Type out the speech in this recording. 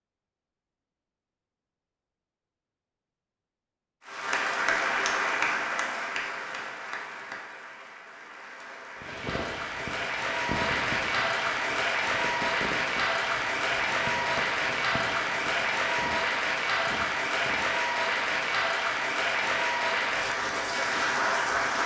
(no speech)